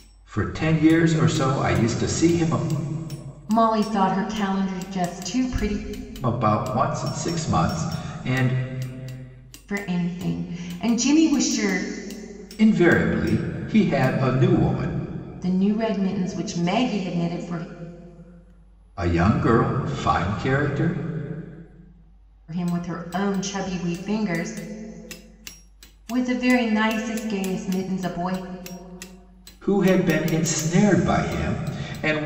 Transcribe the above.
For 10 years or so, I used to see him Molly thought her calendar just too pretty. About once in 6 months, and... for anything. And Jimmy was sure... invariably, he had a new woman. The new red mittens which Maggie had knitted for him. A young girl, fine character. For him with her own chubby wee fingers. With the very nicest, gayest mittens a boy. Who had been ensnared by him